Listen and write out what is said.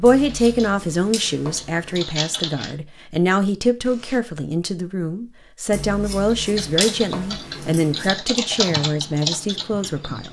The boy had taken off his own shoes after he passed the guard, and now he tiptoed carefully into the room, set down the royal shoes very gently, and then crept to the chair where His Majesty's clothes were piled.